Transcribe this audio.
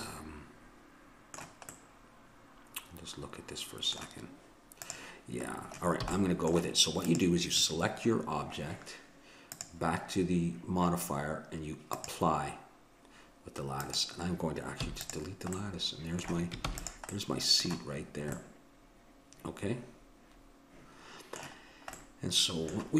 Just look at this for a second. Yeah, all right, I'm going to go with it. So what you do is you select your object, back to the modifier, and you apply with the lattice. And I'm going to actually just delete the lattice, and there's my seat right there. Okay? And so what we